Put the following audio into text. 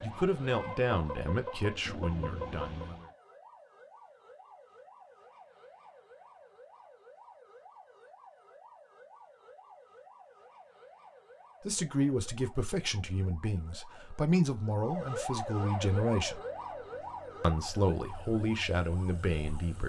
You could have knelt down, damn it, Kitch, when you're done. This degree was to give perfection to human beings, by means of moral and physical regeneration. Slowly, wholly shadowing the bay and deeper.